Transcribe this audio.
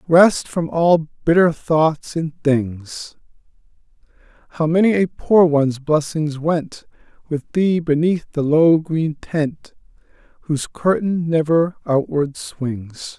Rest from all bitter thoughts and things. How many a poor one's blessings went with thee beneath the low green tent, whose curtain never outward swings.